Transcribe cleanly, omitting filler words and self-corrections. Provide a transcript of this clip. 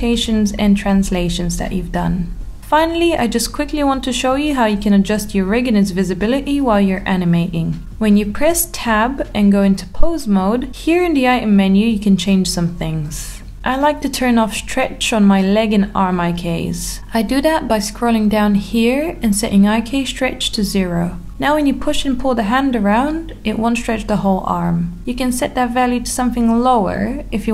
and translations that you've done. Finally, I just quickly want to show you how you can adjust your rig and its visibility while you're animating. When you press Tab and go into pose mode, here in the item menu you can change some things. I like to turn off stretch on my leg and arm IKs. I do that by scrolling down here and setting IK stretch to 0. Now when you push and pull the hand around, it won't stretch the whole arm. You can set that value to something lower if you